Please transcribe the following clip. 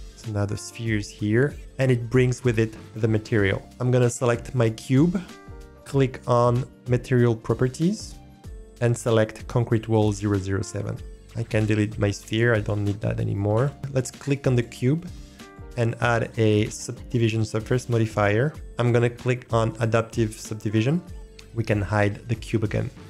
So now the sphere is here and it brings with it the material. I'm gonna select my cube, click on material properties and select concrete wall 007. I can delete my sphere, I don't need that anymore. Let's click on the cube and add a subdivision surface modifier. I'm gonna click on adaptive subdivision. We can hide the cube again.